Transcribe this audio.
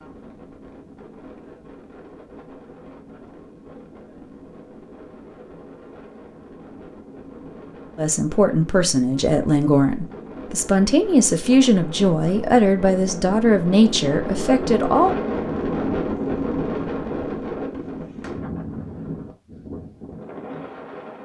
Less important personage at Langoran. The spontaneous effusion of joy uttered by this daughter of nature affected all.